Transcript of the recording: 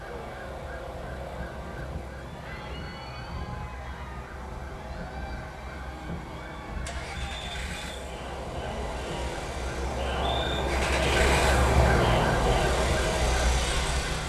(no speech)